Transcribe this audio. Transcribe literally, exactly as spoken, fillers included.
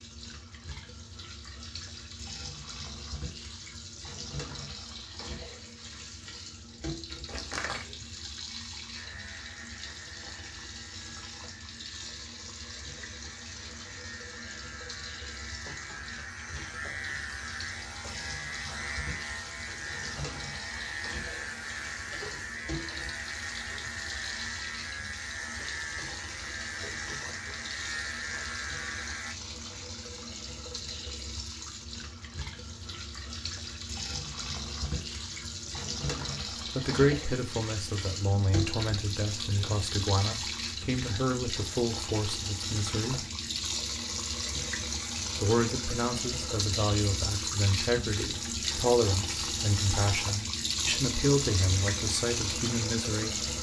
But the great pitifulness of that lonely and tormented death in Costaguana came to her with the full force of its misery. The words it pronounces are the value of acts of integrity, tolerance, and compassion. It should appeal to him like the sight of human misery